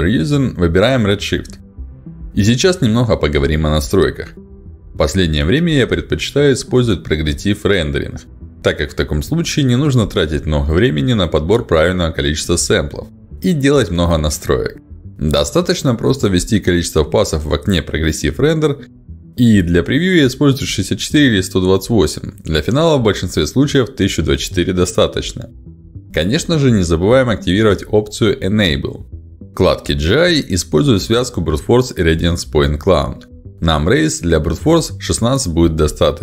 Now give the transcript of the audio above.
Reason, выбираем Redshift. И сейчас немного поговорим о настройках. В последнее время я предпочитаю использовать прогрессив рендеринг, так как в таком случае не нужно тратить много времени на подбор правильного количества сэмплов и делать много настроек. Достаточно просто ввести количество пассов в окне прогрессив рендер, и для превью я использую 64 или 128, для финала в большинстве случаев 1024 достаточно. Конечно же, не забываем активировать опцию Enable. В вкладке GI использую связку Brute Force и Radiance Point Cloud. На Amrace для Brute Force 16 будет достаточно.